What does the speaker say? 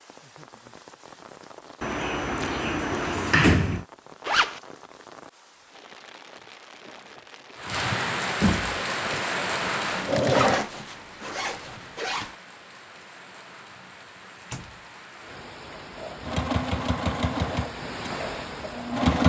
(no speech)